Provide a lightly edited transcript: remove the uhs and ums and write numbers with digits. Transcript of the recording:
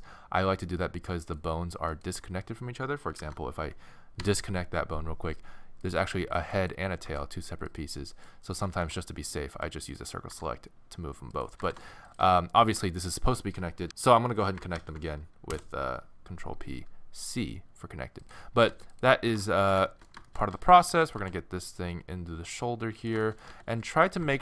I like to do that because the bones are disconnected from each other. For example, if I disconnect that bone real quick, there's actually a head and a tail, 2 separate pieces. So sometimes, just to be safe, I just use a circle select to move them both. But obviously this is supposed to be connected, so I'm going to go ahead and connect them again with Control P C for connected. But that is part of the process. We're going to get this thing into the shoulder here and try to make